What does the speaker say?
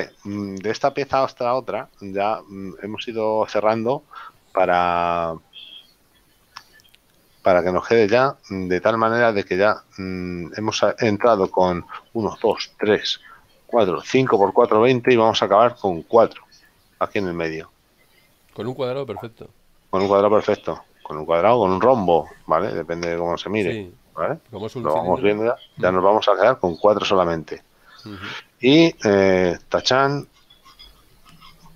de esta pieza hasta la otra ya hemos ido cerrando para que nos quede ya de tal manera de que ya hemos entrado con 1, 2, 3, 4, 5 por 4, 20 y vamos a acabar con 4 aquí en el medio. Con un cuadrado perfecto. Con un cuadrado perfecto. Con un cuadrado, con un rombo, ¿vale? Depende de cómo se mire. Sí. ¿Vale? Como es un lo vamos viendo ya nos vamos a quedar con 4 solamente. Y tachán,